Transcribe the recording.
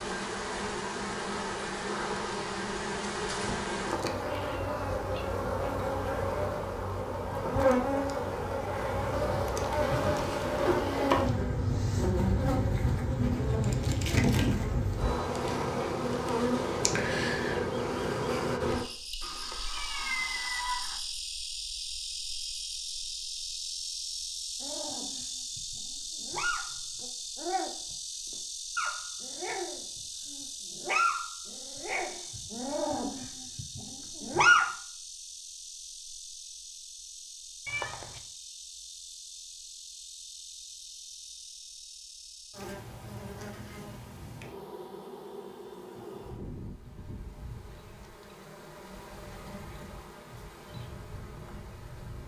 (no speech)